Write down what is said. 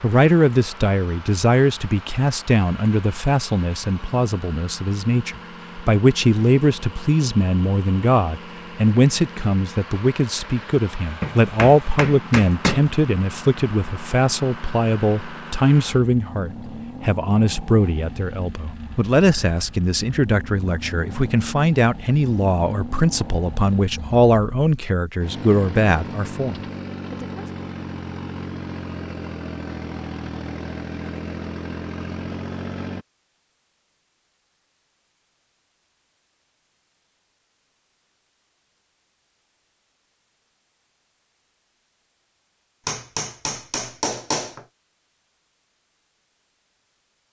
The writer of this diary desires to be cast down under the facilness and plausibleness of his nature, by which he labors to please men more than God, and whence it comes that the wicked speak good of him. Let all public men tempted and afflicted with a facile, pliable, time-serving heart have honest Brodie at their elbow. But let us ask in this introductory lecture if we can find out any law or principle upon which all our own characters, good or bad, are formed.